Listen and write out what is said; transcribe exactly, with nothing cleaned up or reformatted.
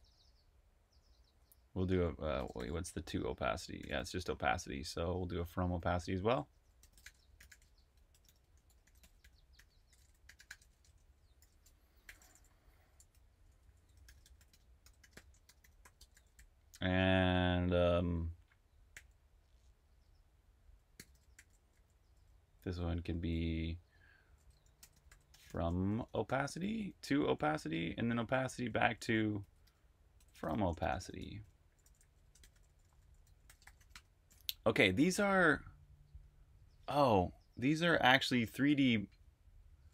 We'll do a, uh, what's the to opacity? Yeah, it's just opacity. So we'll do a from opacity as well. And um, this one can be from opacity to opacity, and then opacity back to from opacity. Okay, these are, oh, these are actually three D